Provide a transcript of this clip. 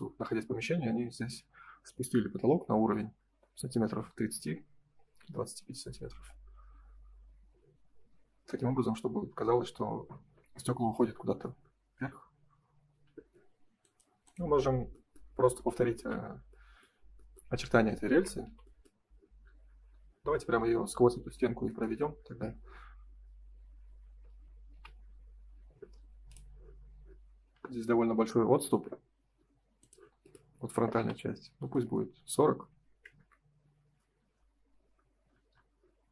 находясь в помещении, они здесь спустили потолок на уровень сантиметров 30-25 сантиметров. Таким образом, чтобы казалось, что стекла уходят куда-то вверх. Мы можем просто повторить очертания этой рельсы. Давайте прямо ее сквозь эту стенку и проведем тогда. Здесь довольно большой отступ от фронтальной части. Ну пусть будет 40.